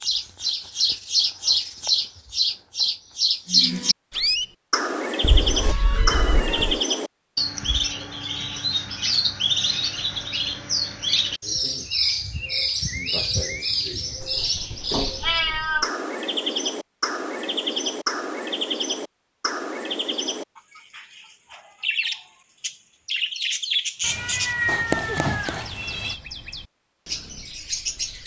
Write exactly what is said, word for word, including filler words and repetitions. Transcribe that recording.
(no speech)